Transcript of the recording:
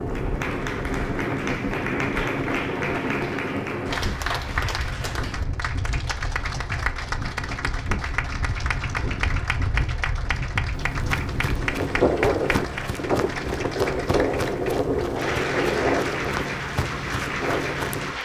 (no speech)